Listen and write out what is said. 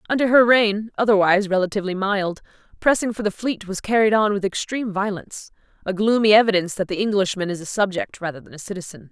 Under her reign, otherwise relatively mild, pressing for the fleet was carried on with extreme violence, a gloomy evidence that the Englishman is a subject rather than a citizen.